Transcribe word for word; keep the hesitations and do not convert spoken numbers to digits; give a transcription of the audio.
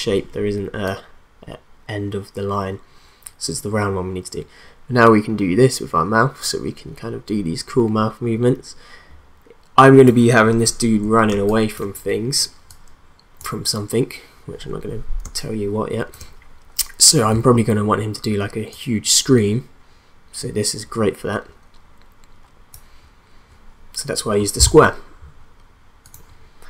shape, there isn't a, a end of the line, so it's the round one we need to do. Now we can do this with our mouth, so we can kind of do these cool mouth movements. I'm going to be having this dude running away from things, from something, which I'm not going to tell you what yet. So I'm probably going to want him to do like a huge scream, so this is great for that. So that's why I use the square.